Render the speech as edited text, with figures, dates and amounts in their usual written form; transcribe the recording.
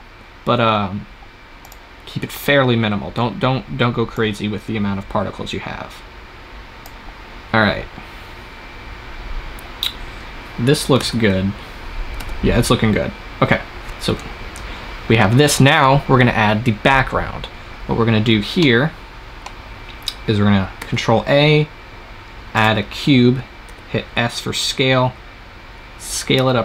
but keep it fairly minimal. Don't go crazy with the amount of particles you have. All right. This looks good. Yeah, it's looking good. Okay, so we have this. Now we're gonna add the background. What we're gonna do here is we're gonna Control A, add a cube, hit S for scale, scale it up